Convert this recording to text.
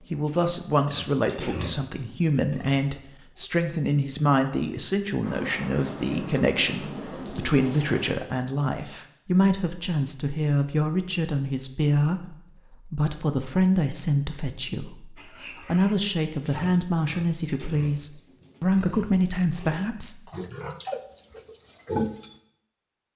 He will thus at once relate the book to something human, and strengthen in his mind the essential notion of the connection between literature and life. You might have chanced to hear of your Richard on his bier, but for the friend I sent to fetch you. Another shake of the hand, Marchioness, if you please. Drunk a good many times, perhaps?